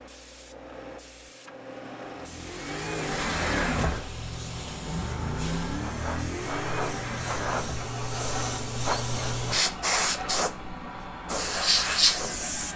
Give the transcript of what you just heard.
(no speech)